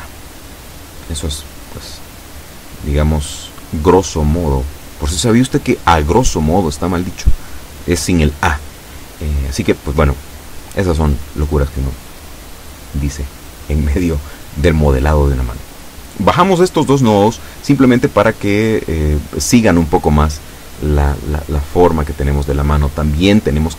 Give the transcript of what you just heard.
Eso es, pues, digamos, grosso modo. Por si sabía usted que a grosso modo está mal dicho, es sin el A. Así que, pues bueno, esas son locuras que uno dice en medio del modelado de una mano. Bajamos estos dos nodos simplemente para que sigan un poco más la forma que tenemos de la mano. También tenemos